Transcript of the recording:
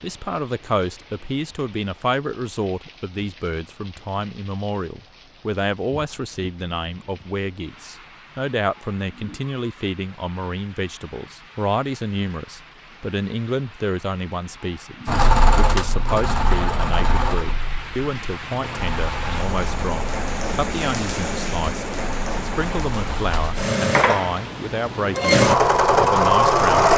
This part of the coast appears to have been a favourite resort of these birds from time immemorial, where they have always received the name of weregeese, no doubt from their continually feeding on marine vegetables. Varieties are numerous, but in England there is only one species, which is supposed to be a native breed, due until quite tender and almost dry. Cut the onions into slices, sprinkle them with flour and fry without breaking them of a nice brown